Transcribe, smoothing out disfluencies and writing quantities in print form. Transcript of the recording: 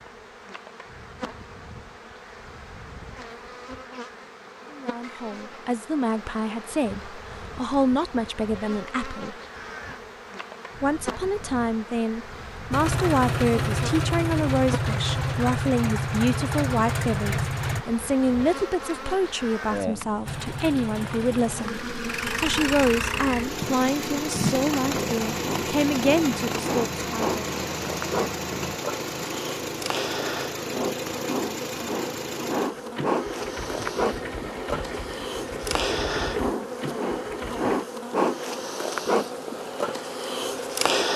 Round hole, as the magpie had said, a hole not much bigger than an apple. Once upon a time, then, Master Whitebird was teetering on a rose bush, ruffling his beautiful white feathers and singing little bits of poetry about himself to anyone who would listen. So she rose and, flying through the soul like air, came again to the stork's tower.